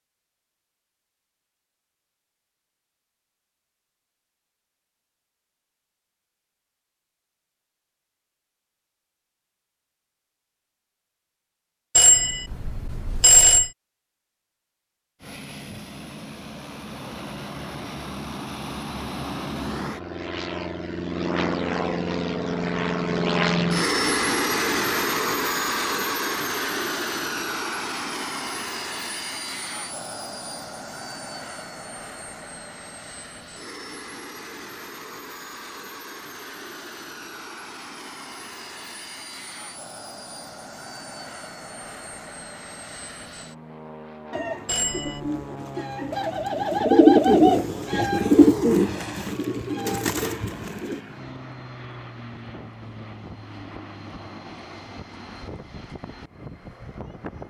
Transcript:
(no speech)